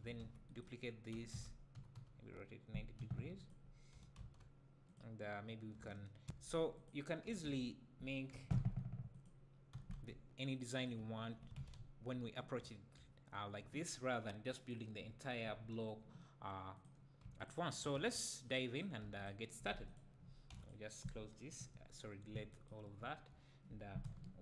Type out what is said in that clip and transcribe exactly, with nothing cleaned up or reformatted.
then duplicate this, maybe rotate ninety degrees, and uh, maybe we can, so you can easily make the, any design you want when we approach it uh, like this, rather than just building the entire block uh, at once. So let's dive in and uh, get started. I'll just close this, uh, sorry, delete all of that, and uh,